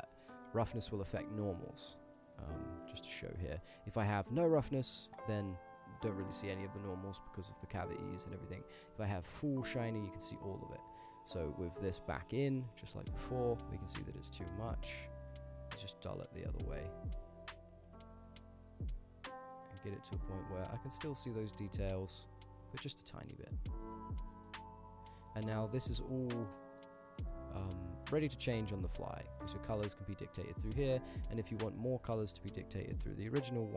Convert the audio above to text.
roughness will affect normals. Just to show here. If I have no roughness, then don't really see any of the normals because of the cavities and everything. If I have full shiny, you can see all of it. So with this back in, just like before, we can see that it's too much. Let's just dull it the other way. And get it to a point where I can still see those details, but just a tiny bit. And now this is all ready to change on the fly, because your colors can be dictated through here, and if you want more colors to be dictated through the original